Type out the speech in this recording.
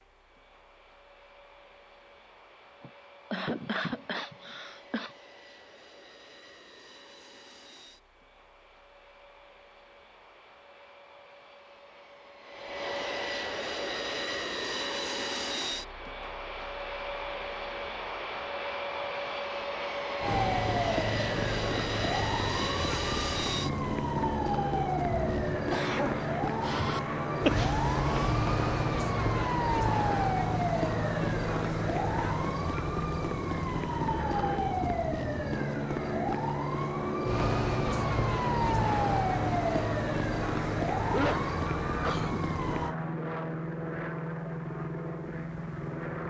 (no speech)